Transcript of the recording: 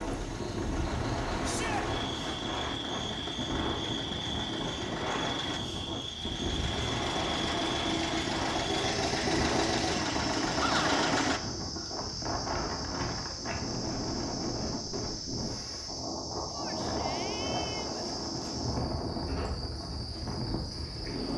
(no speech)